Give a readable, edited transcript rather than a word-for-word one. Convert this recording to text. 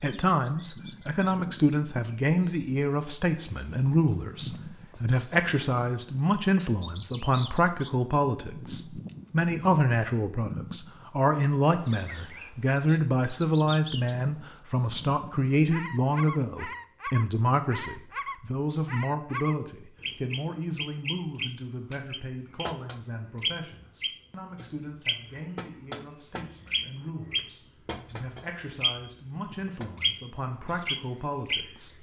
At times, economic students have gained the ear of statesmen and rulers, and have exercised much influence upon practical politics. Many other natural products are in like manner gathered by civilized man from a stock created long ago. In democracy, those of marked ability can more easily move into the better paid callings and professions. Economic students have gained the ear of statesmen and rulers, and have exercised much influence upon practical politics.